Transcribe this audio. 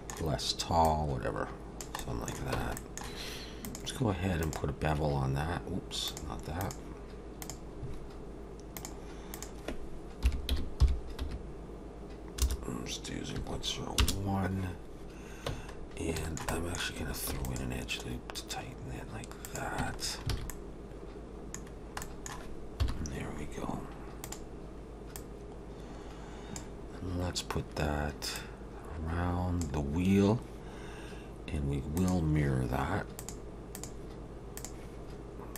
less tall, whatever, something like that. Let's go ahead and put a bevel on that. Oops, not that. Let's do 0.01, and I'm actually going to throw in an edge loop to tighten it like that. And there we go. And let's put that around the wheel, and we will mirror that.